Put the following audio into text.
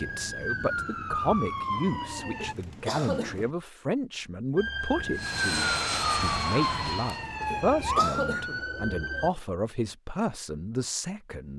it so, but the comic use which the gallantry of a Frenchman would put it to make love the first moment, and an offer of his person the second.